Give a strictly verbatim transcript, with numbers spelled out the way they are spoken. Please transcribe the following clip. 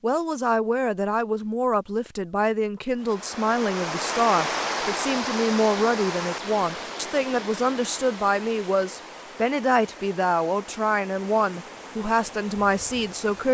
Well was I ware that I was more uplifted by the enkindled smiling of the star, that seemed to me more ruddy than its wont. Each thing that was understood by me was, Benedight be thou, O trine and one, who hast unto my seed so courteously